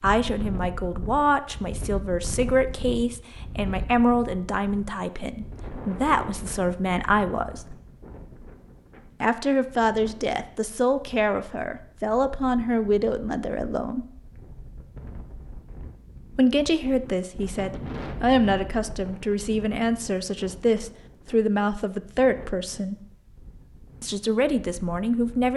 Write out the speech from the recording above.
I showed him my gold watch, my silver cigarette case, and my emerald and diamond tie pin. That was the sort of man I was. After her father's death, the sole care of her fell upon her widowed mother alone. When Genji heard this, he said, "I am not accustomed to receive an answer such as this through the mouth of a third person. It's just already this morning who've never